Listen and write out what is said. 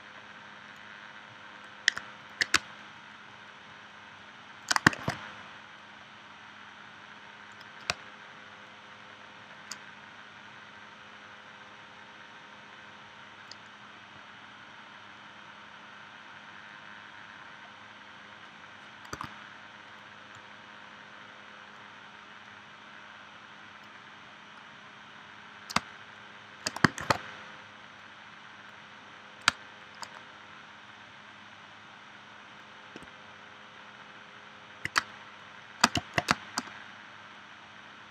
(no speech)